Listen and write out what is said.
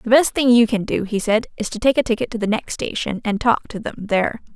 "The best thing you can do," he said, "is to take a ticket to the next station and talk to them there."